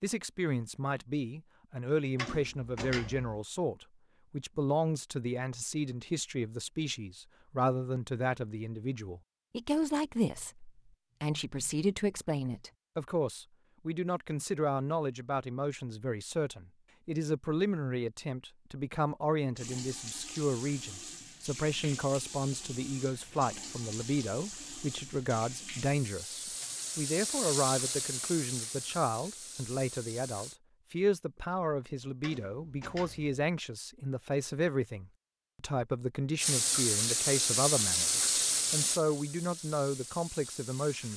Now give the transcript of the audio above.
This experience might be an early impression of a very general sort, which belongs to the antecedent history of the species rather than to that of the individual. It goes like this, and she proceeded to explain it. Of course, we do not consider our knowledge about emotions very certain. It is a preliminary attempt to become oriented in this obscure region. Suppression corresponds to the ego's flight from the libido, which it regards dangerous. We therefore arrive at the conclusion that the child, and later the adult, fears the power of his libido because he is anxious in the face of everything, a type of the condition of fear in the case of other mammals. And so we do not know the complex of emotions